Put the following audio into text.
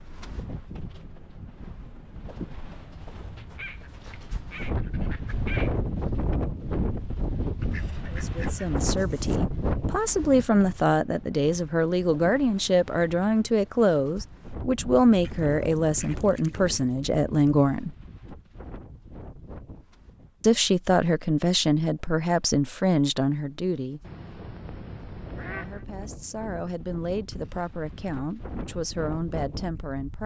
With some acerbity, possibly from the thought that the days of her legal guardianship are drawing to a close, which will make her a less important personage at Llangorren. As if she thought her confession had perhaps infringed on her duty. Her past sorrow had been laid to the proper account, which was her own bad temper and pride.